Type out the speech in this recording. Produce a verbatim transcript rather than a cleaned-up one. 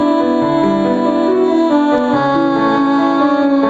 (no speech)